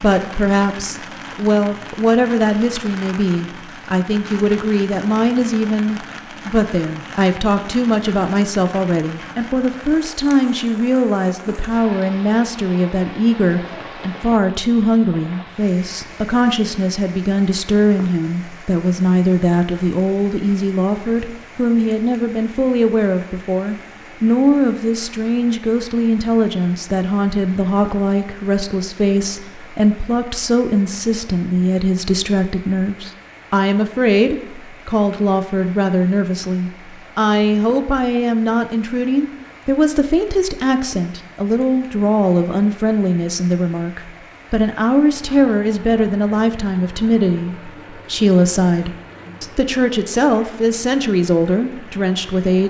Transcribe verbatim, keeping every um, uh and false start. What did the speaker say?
But perhaps, well, whatever that history may be, I think you would agree that mine is even... But there, I've talked too much about myself already. And for the first time she realized the power and mastery of that eager and far too hungry face. A consciousness had begun to stir in him that was neither that of the old, easy Lawford, whom he had never been fully aware of before, nor of this strange, ghostly intelligence that haunted the hawk-like, restless face and plucked so insistently at his distracted nerves. "I am afraid," called Lawford rather nervously. "I hope I am not intruding?" There was the faintest accent, a little drawl of unfriendliness in the remark. But an hour's terror is better than a lifetime of timidity. Sheila sighed. "The church itself is centuries older, drenched with age.